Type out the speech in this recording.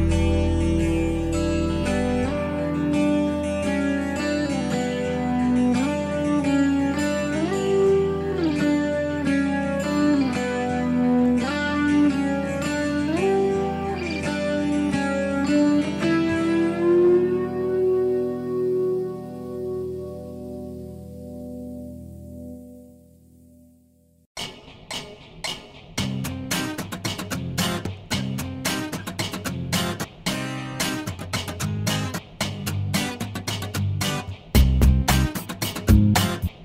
(no speech)